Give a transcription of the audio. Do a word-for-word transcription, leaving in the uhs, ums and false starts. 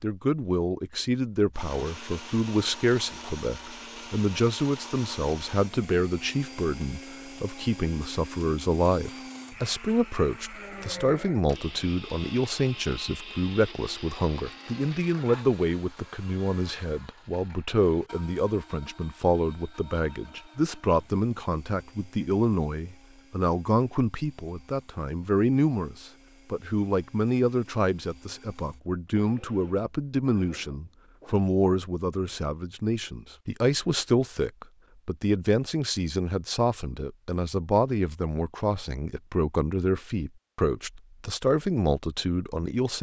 Their goodwill exceeded their power, for food was scarce in Quebec, and the Jesuits themselves had to bear the chief burden of keeping the sufferers alive. As spring approached, the starving multitude on Ile Saint Joseph grew reckless with hunger. The Indian led the way with the canoe on his head, while Buteau and the other Frenchmen followed with the baggage. This brought them in contact with the Illinois, an Algonquin people at that time very numerous, but who, like many other tribes at this epoch, were doomed to a rapid diminution from wars with other savage nations. The ice was still thick, but the advancing season had softened it, and as a body of them were crossing, it broke under their feet. Approached. The starving multitude on Ile